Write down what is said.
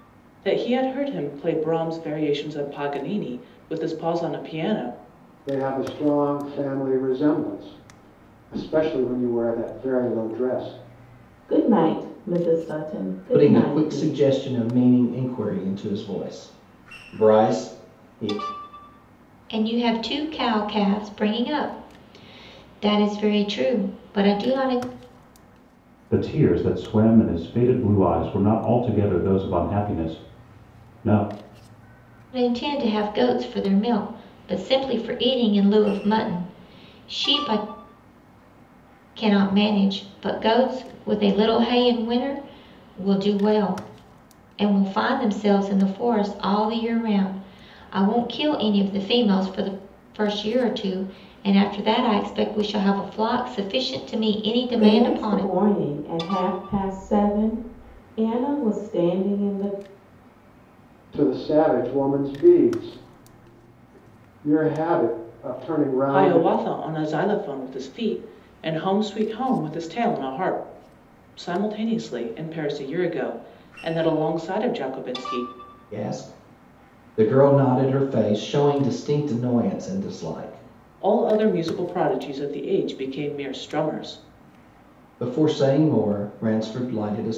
that he had heard him play Brahms' variations on Paganini with his paws on a piano. They have a strong family resemblance, especially when you wear that very low dress. Good night, Mrs. Sutton. Putting a quick suggestion of meaning inquiry into his voice. Bryce, And you have 2 cow-calves bringing up. That is very true, but I do not... The tears that swam in his faded blue eyes were not altogether those of unhappiness. No. I intend to have goats for their milk, but simply for eating in lieu of mutton. Sheep I cannot manage, but goats with a little hay in winter will do well, and will find themselves in the forest all the year round. I won't kill any of the females for the first year or 2, and after that I expect we shall have a flock sufficient to meet any demand upon it. The next morning at 7:30, Anna was standing in the... To the savage woman's beads. Your habit of turning round... Hiawatha on a xylophone with his feet, and Home Sweet Home with his tail on a harp, simultaneously in Paris a year ago, and then alongside of Jakobinski. Yes. The girl nodded her face, showing distinct annoyance and dislike. All other musical prodigies of the age became mere strummers. Before saying more, Ransford lighted a